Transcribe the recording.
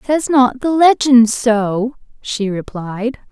"Has not the legend so?" she replied.